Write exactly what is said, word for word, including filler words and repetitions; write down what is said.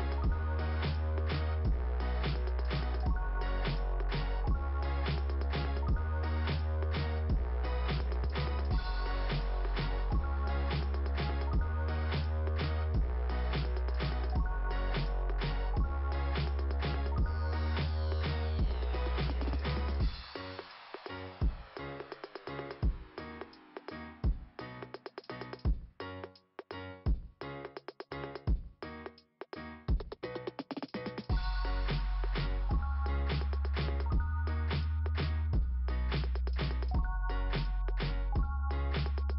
(no speech)